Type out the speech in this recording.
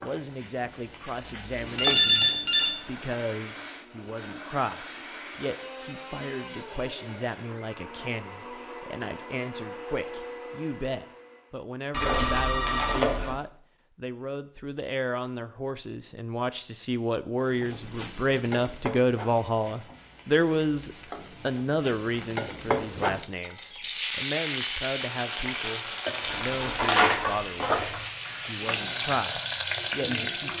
wasn't exactly cross-examination because he wasn't cross. Yet he fired the questions at me like a cannon, and I'd answered quick, you bet. But whenever a battle was being fought, they rode through the air on their horses and watched to see what warriors were brave enough to go to Valhalla. There was another reason for these last names. A man was proud to have people know who his father was. He wasn't cross, yet he